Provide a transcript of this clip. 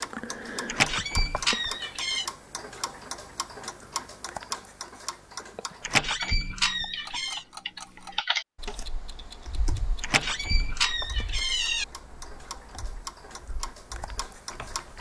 (no speech)